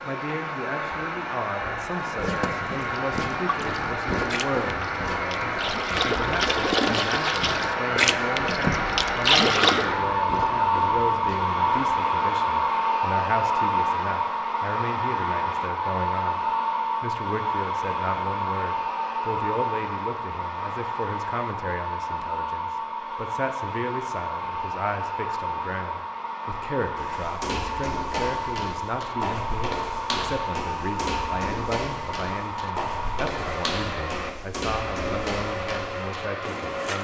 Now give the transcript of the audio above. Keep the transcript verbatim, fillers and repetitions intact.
My dear, we actually are, and some say it's one of the most ridiculous places in the world. And perhaps it's unimaginable staying with your own family, while not having to rely on town, the roads being in beastly condition, and our house tedious enough. I remained here tonight instead of going on. Mister Wickfield said not one word, though the old lady looked to him as if for his commentary on this intelligence, but sat severely silent with his eyes fixed on the ground. With character, Trot, the strength of character is not to be influenced, except on good reason, by anybody or by anything. That's what I want you to believe. I saw how the unwilling hand from which I took it came